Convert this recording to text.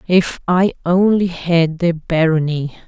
If I only had the barony.